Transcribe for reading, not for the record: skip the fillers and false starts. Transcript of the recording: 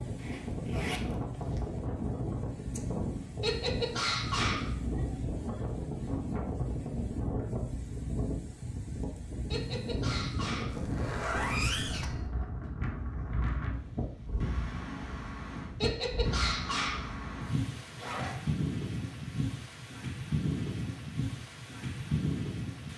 (no speech)